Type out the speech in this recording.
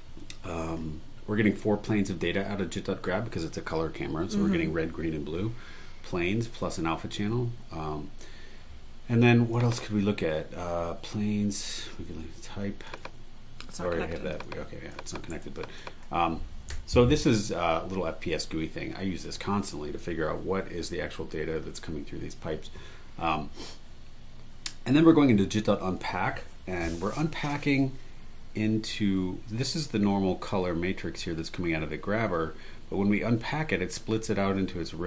We're getting 4 planes of data out of JIT.grab because it's a color camera. So we're getting red, green, and blue planes plus an alpha channel. And then what else could we look at? Planes, we could look at type. It's not connected. Okay, yeah, it's not connected. But so this is a little FPS GUI thing. I use this constantly to figure out what is the actual data that's coming through these pipes. And then we're going into JIT.unpack, and we're unpacking into, this is the normal color matrix here that's coming out of the grabber, but when we unpack it, it splits it out into its red